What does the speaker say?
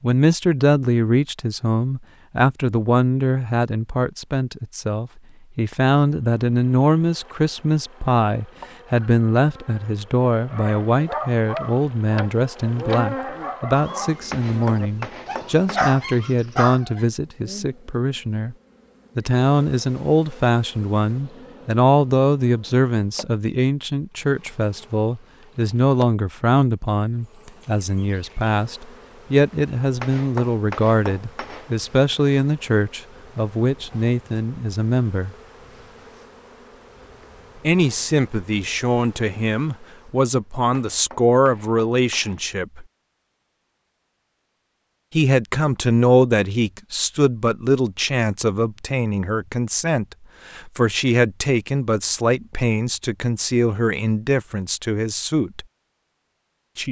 When Mr. Dudley reached his home, after the wonder had in part spent itself, he found that an enormous Christmas pie had been left at his door by a white-haired old man dressed in black, about 6 a.m, just after he had gone to visit his sick parishioner. The town is an old-fashioned one, and although the observance of the ancient church festival is no longer frowned upon, as in years past, yet it has been little regarded, especially in the church of which Nathan is a member. Any sympathy shown to him was upon the score of relationship. He had come to know that he stood but little chance of obtaining her consent, for she had taken but slight pains to conceal her indifference to his suit. She